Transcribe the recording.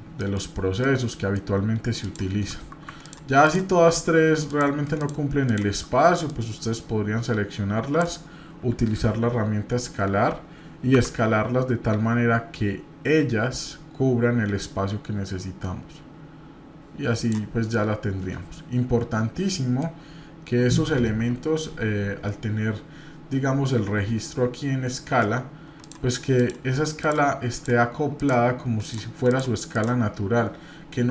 de los procesos que habitualmente se utilizan. Ya si todas tres realmente no cumplen el espacio, pues ustedes podrían seleccionarlas, utilizar la herramienta escalar y escalarlas de tal manera que ellas cubran el espacio que necesitamos. Y así pues ya la tendríamos. Importantísimo que esos elementos, al tener digamos el registro aquí en escala, pues que esa escala esté acoplada como si fuera su escala natural, que no